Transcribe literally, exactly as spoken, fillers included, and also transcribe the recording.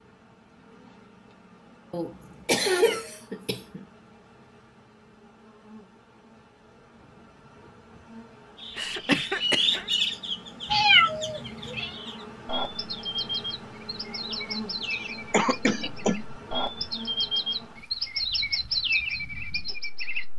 So,